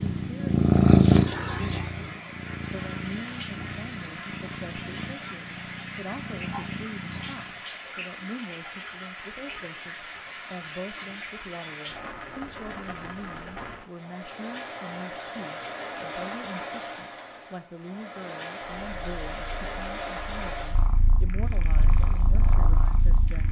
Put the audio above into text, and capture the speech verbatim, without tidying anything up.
spirit is really strong. So when men and families address these issues, it also intercedes in crops so that mineral keep linked with earth basics as both linked with water work. Three children of the moon were Mashnu and Mashtu, a brother and sister, like the lunar girl and boy of Cthulhu mythology, immortalized in nursery rhymes as Jack